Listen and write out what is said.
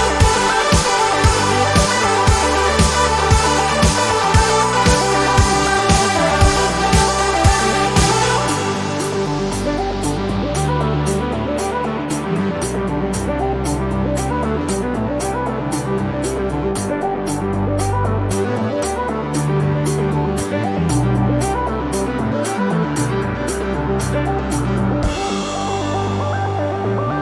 (no speech)